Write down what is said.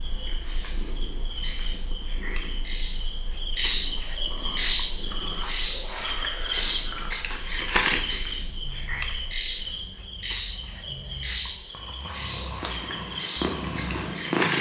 (no speech)